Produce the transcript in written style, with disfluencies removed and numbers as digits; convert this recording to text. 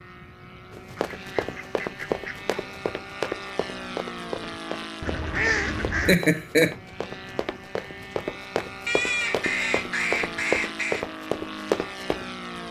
(no speech)